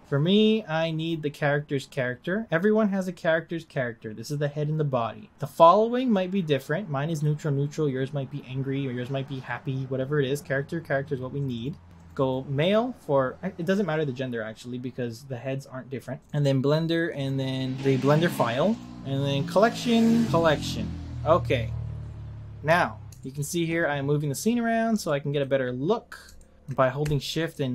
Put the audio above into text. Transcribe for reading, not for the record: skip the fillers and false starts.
For me, I need the character's character. Everyone has a character's character. This is the head and the body. The following might be different. Mine is neutral. Yours might be angry, or yours might be happy. Whatever it is, character is what we need. Go male for, it doesn't matter the gender actually, because the heads aren't different. And then Blender, and then the Blender file, and then collection. Okay. Now, you can see here I am moving the scene around so I can get a better look by holding shift and